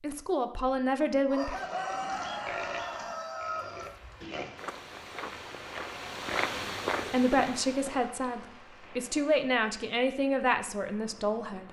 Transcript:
In school, Paula never did win. And the Breton shook his head sadly. It's too late now to get anything of that sort in this dull head.